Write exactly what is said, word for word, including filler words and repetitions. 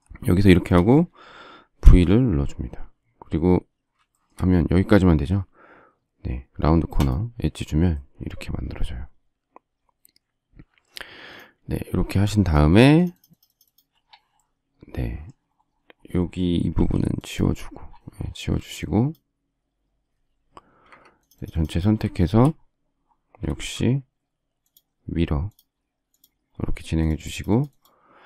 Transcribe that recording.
여기서 이렇게 하고 V를 눌러줍니다. 그리고 하면 여기까지만 되죠. 네, 라운드 코너 엣지 주면 이렇게 만들어져요. 네, 이렇게 하신 다음에 네, 여기 이 부분은 지워주고 네, 지워주시고 네, 전체 선택해서 역시 미러 이렇게 진행해 주시고